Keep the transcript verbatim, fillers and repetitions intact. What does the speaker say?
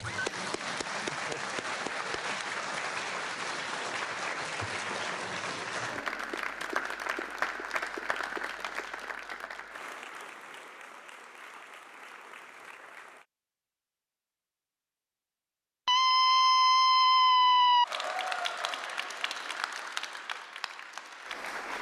(no speech)